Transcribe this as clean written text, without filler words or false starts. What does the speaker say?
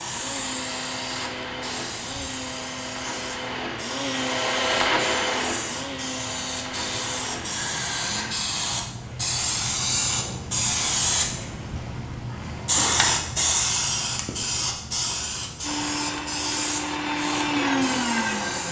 (no speech)